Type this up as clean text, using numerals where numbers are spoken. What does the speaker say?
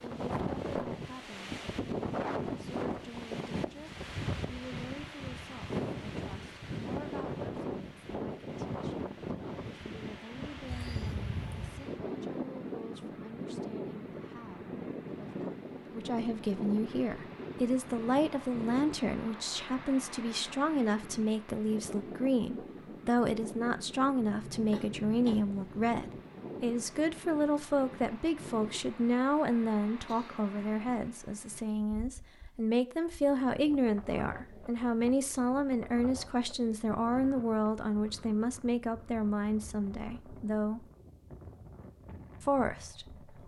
If something happens, you are in danger, you will learn for yourself and trust more about resilience than I can teach you. If you would only bear in mind the simple general rules for understanding the how of them, which I have given you here. It is the light of the lantern which happens to be strong enough to make the leaves look green, though it is not strong enough to make a geranium look red. It is good for little folk that big folk should now and then talk over their heads, as the saying is, and make them feel how ignorant they are, and how many solemn and earnest questions there are in the world on which they must make up their minds some day. Though, Forest,